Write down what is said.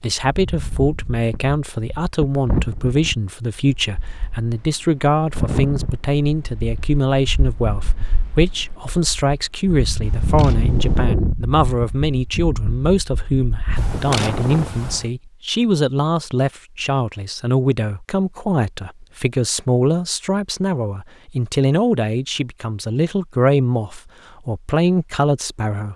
This habit of thought may account for the utter want of provision for the future and the disregard for things pertaining to the accumulation of wealth, which often strikes curiously the foreigner in Japan. The mother of many children, most of whom had died in infancy, she was at last left childless and a widow, become quieter, figures smaller, stripes narrower, until in old age she becomes a little grey moth or plain coloured sparrow.